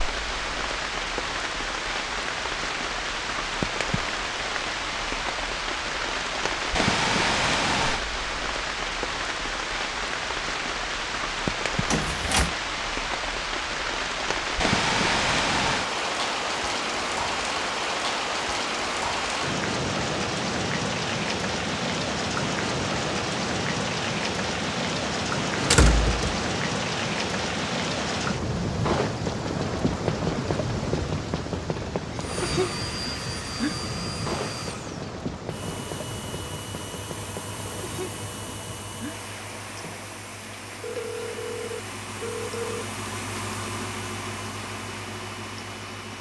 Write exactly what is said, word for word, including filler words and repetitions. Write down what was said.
(no speech)